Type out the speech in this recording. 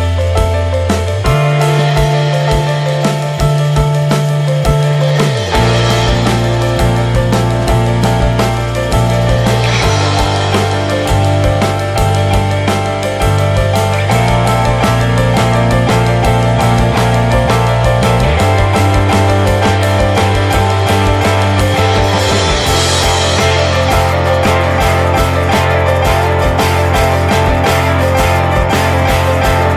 (no speech)